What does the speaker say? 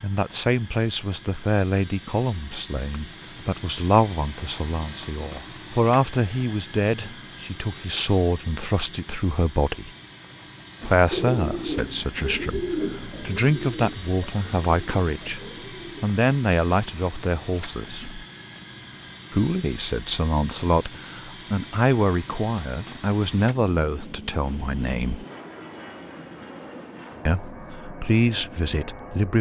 In that same place was the fair Lady Colombe slain, that was love unto Sir Lanceor. For after he was dead, she took his sword and thrust it through her body. Fair sir, said Sir Tristram, to drink of that water have I courage. And then they alighted off their horses. Truly, said Sir Launcelot, an I were required, I was never loath to tell my name. Please visit